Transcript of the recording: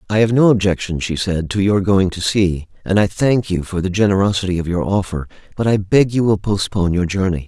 "I have no objection," she said, "to your going to sea, and I thank you for the generosity of your offer, but I beg you will postpone your journey.